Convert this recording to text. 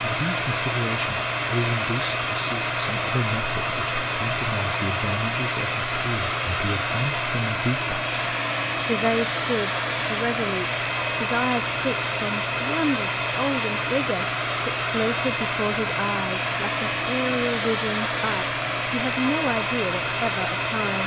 By these considerations I was induced to seek some other method which would compromise the advantages of the three, and be exempt from the defect. Gervaise stood irresolute, his eyes fixed on the wondrous golden figure that floated before his eyes like an aerial withering pipe. He had no idea whatever of time.